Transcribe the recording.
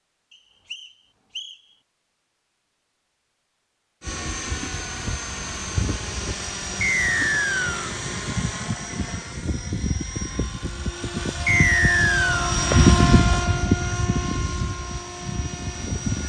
(no speech)